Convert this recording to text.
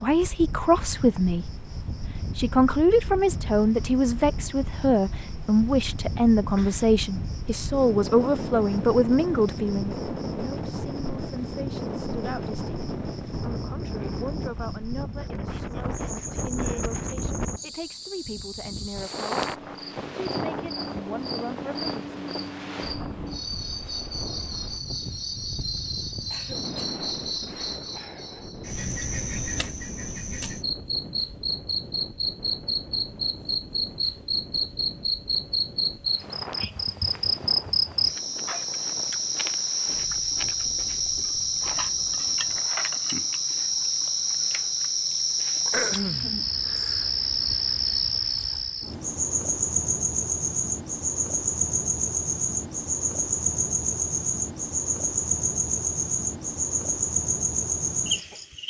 Why is he cross with me?" She concluded from his tone that he was vexed with her and wished to end the conversation. His soul was overflowing, but with mingled feelings. No single sensation stood out distinctly. On the contrary, one drove out another in a slow, continual rotation. It takes 3 people to engineer a car, 2 to make it and 1 to run for efficiency.